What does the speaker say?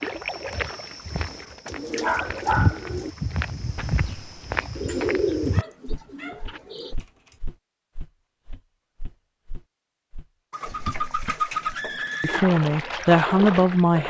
Before me, there hung above my